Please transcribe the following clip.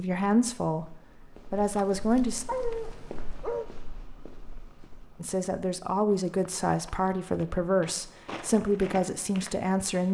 your hands full. But as I was going to, it says that there's always a good-sized party for the perverse, simply because it seems to answer in